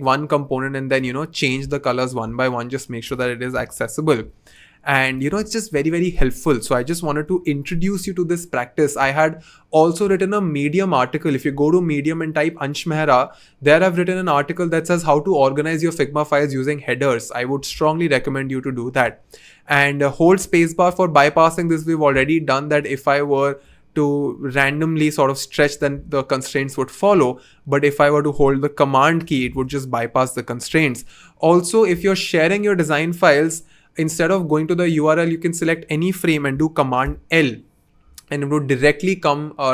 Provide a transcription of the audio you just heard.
one component and then, you know, change the colors one by one, just make sure that it is accessible. And, you know, it's just very, very helpful. So I just wanted to introduce you to this practice. I had also written a Medium article. If you go to Medium and type Ansh Mehra, there I've written an article that says how to organize your Figma files using headers. I would strongly recommend you to do that. And hold spacebar for bypassing this. We've already done that. If I were to randomly sort of stretch, then the constraints would follow. But if I were to hold the command key, it would just bypass the constraints. Also, if you're sharing your design files, instead of going to the URL, you can select any frame and do Command L, and it would directly come